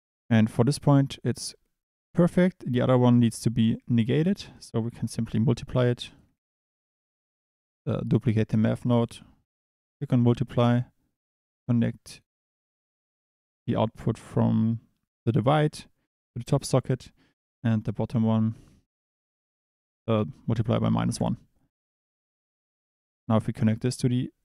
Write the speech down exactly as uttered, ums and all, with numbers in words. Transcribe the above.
And for this point, it's perfect. The other one needs to be negated. So we can simply multiply it, uh, duplicate the math node, click on multiply, connect the output from the divide to the top socket, and the bottom one uh, multiply by minus one. Now if we connect this to the